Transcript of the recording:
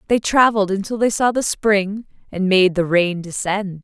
They traveled until they saw the spring and made the rain descend.